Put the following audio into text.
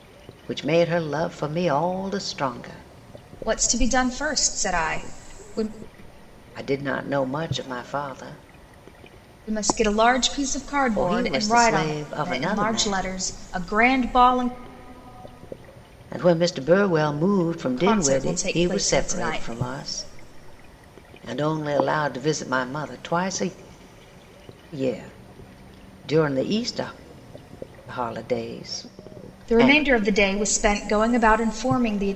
which made her love for me all the stronger. "What's to be done first?" said I. I did not know much of my father. "We must get a large piece of cardboard and write on it in large letters, a grand ball and when Mr. Burwell moved from Dinwiddie, he was separated from us and only allowed to visit my mother twice a year during the Easter holidays. The remainder of the day was spent going about informing the